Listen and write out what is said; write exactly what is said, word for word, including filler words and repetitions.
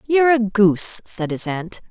"You're a goose," said his aunt.